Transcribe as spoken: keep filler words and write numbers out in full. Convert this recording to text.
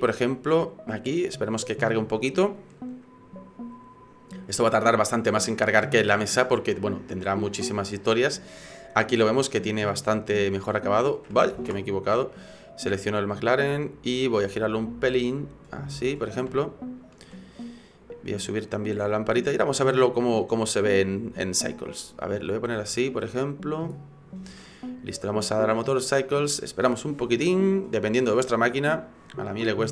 Por ejemplo, aquí, esperemos que cargue un poquito. Esto va a tardar bastante más en cargar que la mesa porque, bueno, tendrá muchísimas historias. Aquí lo vemos que tiene bastante mejor acabado. Vale, que me he equivocado. Selecciono el McLaren y voy a girarlo un pelín. Así, por ejemplo. Voy a subir también la lamparita y vamos a verlo cómo, cómo se ve en, en Cycles. A ver, lo voy a poner así, por ejemplo. Listo, vamos a dar a motor Cycles. Esperamos un poquitín, dependiendo de vuestra máquina. A la mía le cuesta